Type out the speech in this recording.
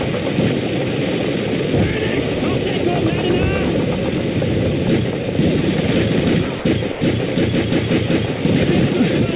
(no speech)